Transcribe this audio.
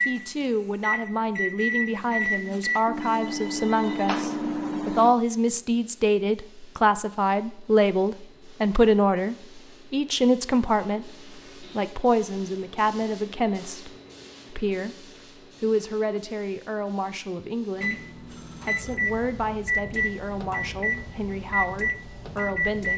He too would not have minded leaving behind him those archives of Simancas, with all his misdeeds dated, classified, labeled, and put in order, each in its compartment, like poisons in the cabinet of a chemist. Peer, who was hereditary Earl Marshal of England, had sent word by his deputy Earl Marshal, Henry Howard, Earl Bindon,